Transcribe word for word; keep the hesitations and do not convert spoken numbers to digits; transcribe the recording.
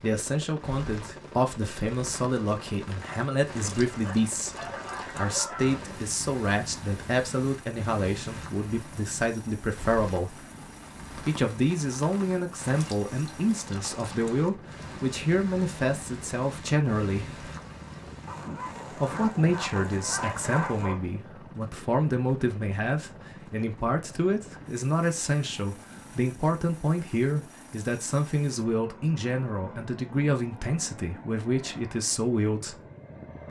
The essential content of the famous soliloquy in Hamlet is briefly this: our state is so wretched that absolute annihilation would be decidedly preferable. Each of these is only an example, an instance of the will which here manifests itself generally. Of what nature this example may be, what form the motive may have, and impart to it, is not essential. The important point here is that something is willed in general and the degree of intensity with which it is so willed.